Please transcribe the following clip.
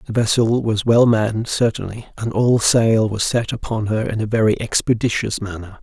The vessel was well manned, certainly, and all sail was set upon her in a very expeditious manner.